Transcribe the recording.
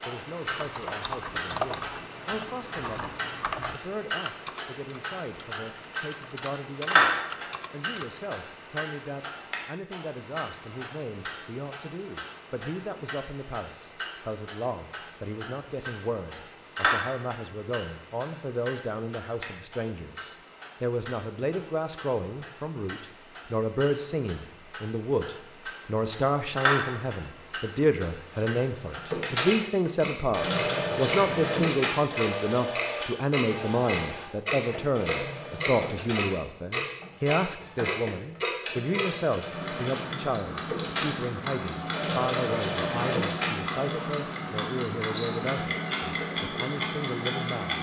There is no shelter or house for them here. O foster mother, the bird asked to get inside for the sake of the god of the elements. And you yourself tell me that anything that is asked in his name we ought to do. But he that was up in the palace felt it long that he was not getting word as to how matters were going on for those down in the house of the strangers. There was not a blade of grass growing from root, nor a bird singing in the wood, nor a star shining from heaven, but Deirdre had a name for it. But these things set apart, was not this single confluence enough to animate the mind that ever turned a thought to human welfare? He asked this woman, would you yourself bring up the child, keep her in hiding, far away, where eye will not see the sight of her, nor ear hear a word about her, if any single living man